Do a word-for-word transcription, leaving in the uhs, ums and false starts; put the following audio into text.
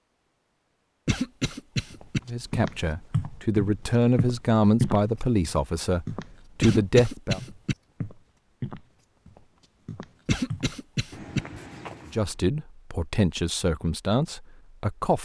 His capture, to the return of his garments by the police officer, to the death bell adjusted, portentous circumstance, a cough